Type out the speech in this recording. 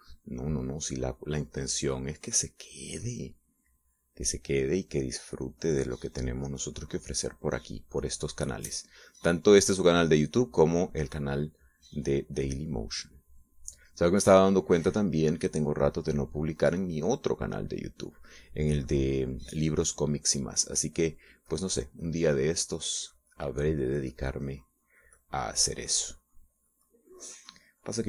No, si la intención es que se quede y que disfrute de lo que tenemos nosotros que ofrecer por aquí, por estos canales. Tanto este es su canal de YouTube como el canal de Dailymotion. ¿Sabes que me estaba dando cuenta también que tengo rato de no publicar en mi otro canal de YouTube, en el de libros, cómics y más? Así que, pues no sé, un día de estos habré de dedicarme a hacer eso. Pasa que